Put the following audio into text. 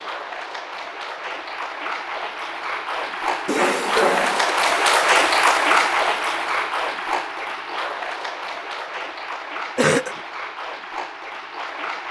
(no speech)